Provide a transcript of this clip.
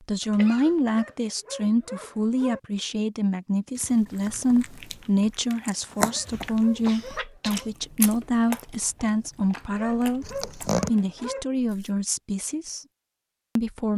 Does your mind lack the strength to fully appreciate the magnificent lesson nature has forced upon you, and which no doubt stands unparalleled in the history of your species? Before